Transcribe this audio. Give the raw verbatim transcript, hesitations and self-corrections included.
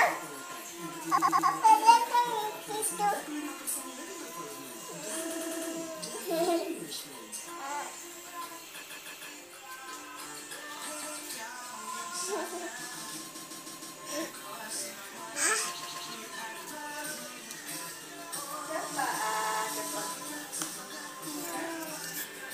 (no speech)